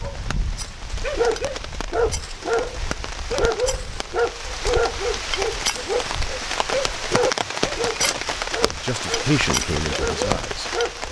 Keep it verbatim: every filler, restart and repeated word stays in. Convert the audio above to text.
Justification came into his eyes.